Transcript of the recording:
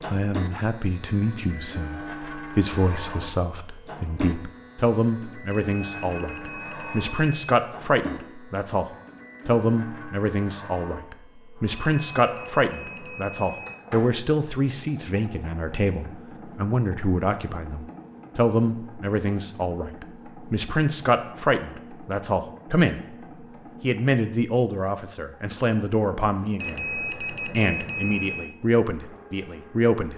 I am happy to meet you, sir. His voice was soft and deep. Tell them everything's all right. Miss Prince got frightened, that's all. Tell them everything's all right. Miss Prince got frightened, that's all. There were still 3 seats vacant at our table. I wondered who would occupy them. Tell them everything's all right. Miss Prince got frightened, that's all. Come in. He admitted the older officer and slammed the door upon me again. And immediately reopened it.